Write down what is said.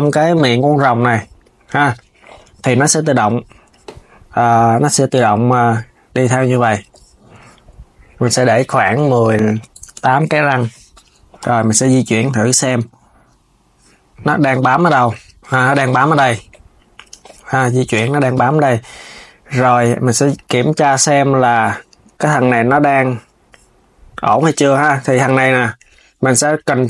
cái miệng con rồng này ha, thì nó sẽ tự động đi theo như vậy. Mình sẽ để khoảng 18 cái răng, rồi mình sẽ di chuyển thử xem nó đang bám ở đâu. Nó đang bám ở đây, di chuyển nó đang bám ở đây. Rồi mình sẽ kiểm tra xem là cái thằng này nó đang ổn hay chưa ha. Thì thằng này nè, mình sẽ